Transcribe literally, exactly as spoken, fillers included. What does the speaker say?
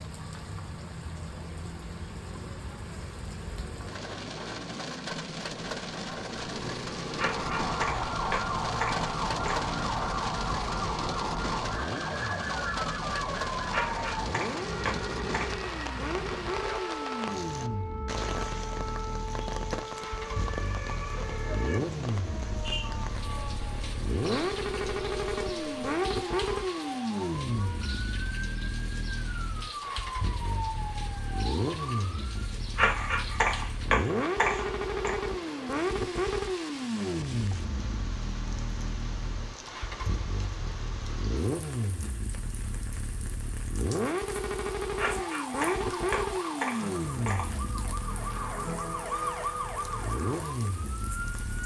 (no speech)